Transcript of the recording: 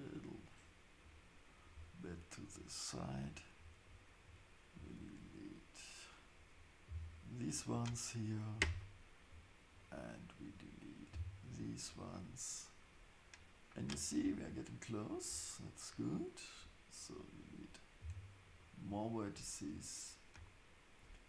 little bit to the side. We delete these ones here, and we delete these ones. And you see we are getting close. That's good. So we need more vertices.